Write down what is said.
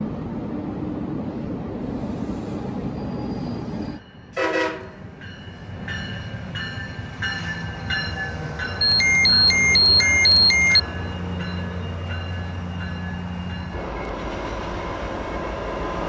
(no speech)